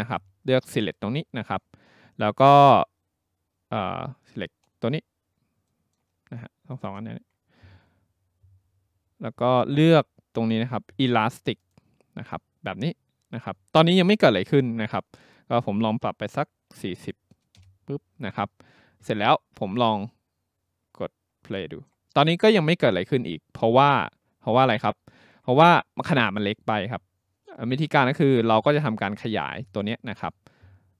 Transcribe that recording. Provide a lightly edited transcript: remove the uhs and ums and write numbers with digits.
นะครับเลือก select ตรงนี้นะครับแล้วก็select ตัวนี้นะฮะทั้ง2อันนี้แล้วก็เลือกตรงนี้นะครับ elastic นะครับแบบนี้นะครับตอนนี้ยังไม่เกิดอะไรขึ้นนะครับก็ผมลองปรับไปสัก40ปุ๊บนะครับเสร็จแล้วผมลองกด play ดูตอนนี้ก็ยังไม่เกิดอะไรขึ้นอีกเพราะว่าอะไรครับเพราะว่าขนาดมันเล็กไปครับวิธีการก็คือเราก็จะทำการขยายตัวนี้นะครับ